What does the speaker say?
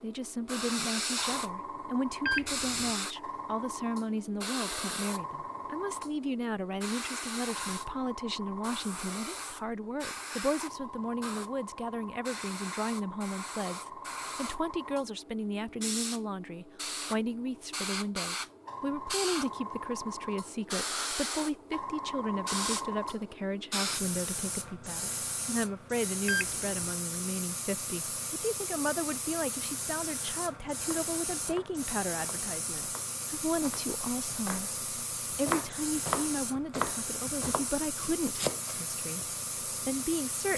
They just simply didn't match each other. And when two people don't match, all the ceremonies in the world can't marry them. I must leave you now to write an interesting letter to my politician in Washington, and it's hard work. The boys have spent the morning in the woods gathering evergreens and drawing them home on sleds. And 20 girls are spending the afternoon in the laundry, winding wreaths for the windows. We were planning to keep the Christmas tree a secret, but fully 50 children have been boosted up to the carriage house window to take a peep at it. And I'm afraid the news is spread among the remaining 50. What do you think a mother would feel like if she found her child tattooed over with a baking powder advertisement? I wanted to also. Every time you came, I wanted to talk it over with you, but I couldn't. History. And being certain